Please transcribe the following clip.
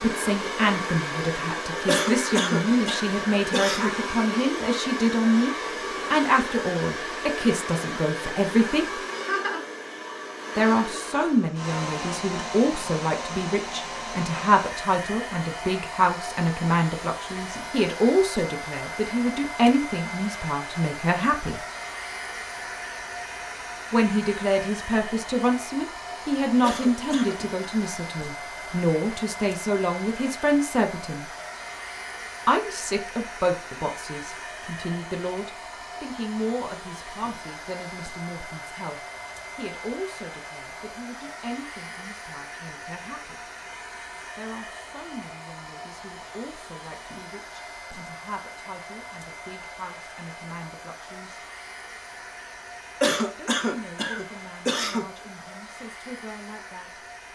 But St. Anthony would have had to kiss this young woman if she had made her attack upon him as she did on me. And after all, a kiss doesn't go for everything. There are so many young ladies who would also like to be rich and to have a title and a big house and a command of luxuries. He had also declared that he would do anything in his power to make her happy. When he declared his purpose to Runciman, he had not intended to go to Mistletoe, nor to stay so long with his friend Surbiton. "I'm sick of both the Botseys," continued the Lord, thinking more of his party than of Mr. Morton's health. He had also declared that he would do anything in his power to make her happy. There are so many young ladies who would also like to be rich and to have a title and a big house and a command of luxuries. Don't you know that if a man with a large income says to a girl like that,